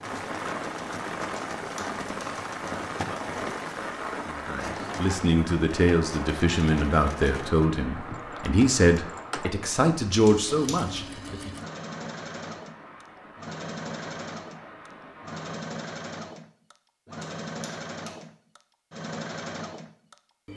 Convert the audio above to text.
Listening to the tales that the fishermen about there told him, and he said it excited George so much